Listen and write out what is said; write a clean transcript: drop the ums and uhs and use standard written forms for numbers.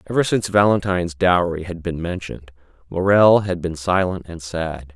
Ever since Valentine's dowry had been mentioned, Morrel had been silent and sad.